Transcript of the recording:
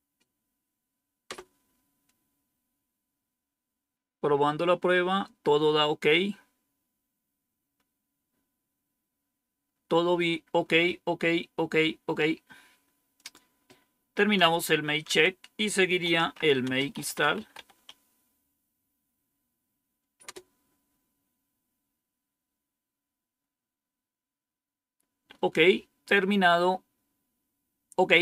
Probando la prueba, todo da ok. Todo vi ok. Terminamos el make check y seguiría el make install. Ok, terminado. Ok.